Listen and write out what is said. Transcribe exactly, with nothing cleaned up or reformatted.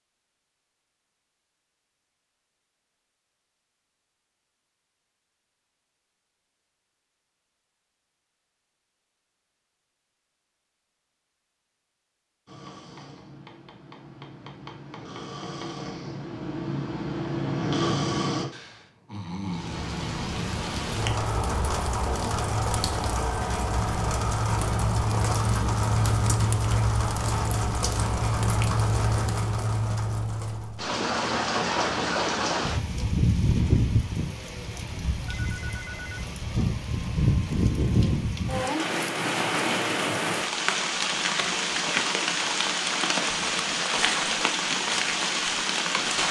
(no speech)